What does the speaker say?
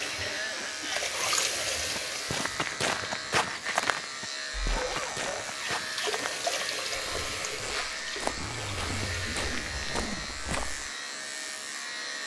(no speech)